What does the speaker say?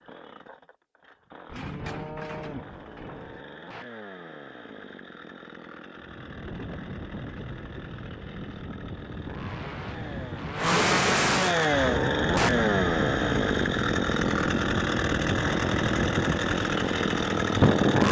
(no speech)